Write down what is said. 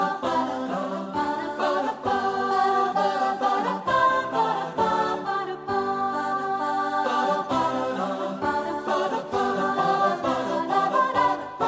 (no speech)